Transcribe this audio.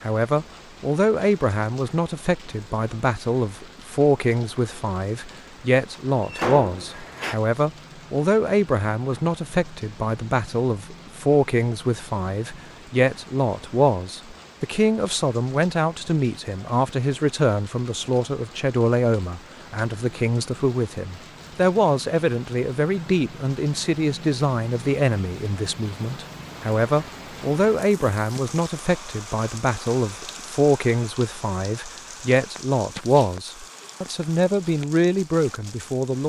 However, although Abraham was not affected by the battle of 4 kings with 5, yet Lot was. However, although Abraham was not affected by the battle of 4 kings with 5, yet Lot was. The king of Sodom went out to meet him after his return from the slaughter of Chedorlaomer, and of the kings that were with him. There was evidently a very deep and insidious design of the enemy in this movement. However, although Abraham was not affected by the battle of 4 kings with 5, yet Lot was. Hearts have never been really broken before the Lord.